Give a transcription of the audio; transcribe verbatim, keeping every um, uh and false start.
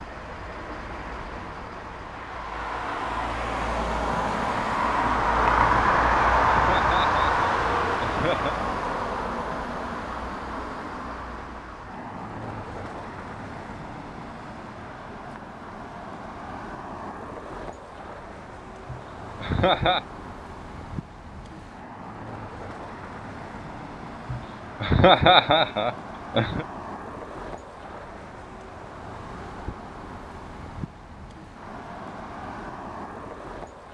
(no speech)